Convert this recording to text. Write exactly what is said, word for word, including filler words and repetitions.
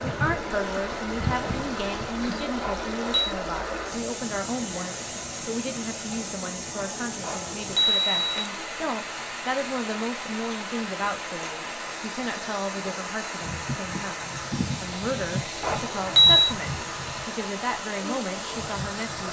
We aren't burglars and we haven't any gang and we didn't open the listener box. We opened our own once, so we didn't have to use the money, so our consciences made us put it back. And still, that is one of the most annoying things about killers. You cannot tell all the different parts of them at the same time. And murder, she calls testament, because at that very moment she saw her nephew